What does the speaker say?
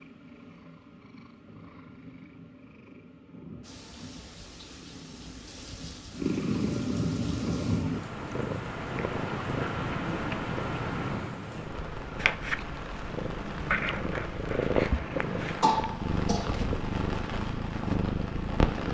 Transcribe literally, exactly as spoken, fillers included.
(no speech)